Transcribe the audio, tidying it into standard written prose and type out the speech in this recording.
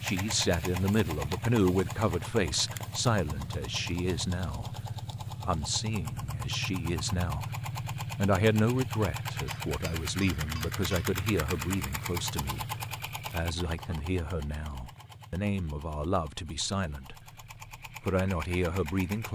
She sat in the middle of the canoe with covered face, silent as she is now, unseeing as she is now, and I had no regret at what I was leaving because I could hear her breathing close to me, as I can hear her now, the name of our love to be silent. Could I not hear her breathing close?